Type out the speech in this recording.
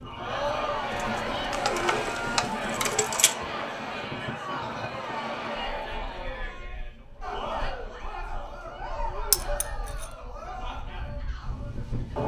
(no speech)